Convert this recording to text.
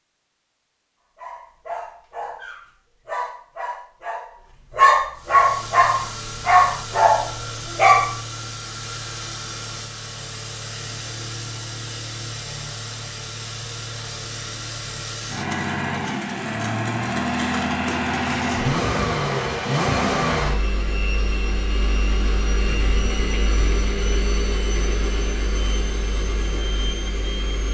(no speech)